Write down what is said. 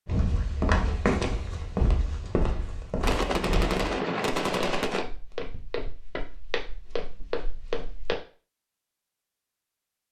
(no speech)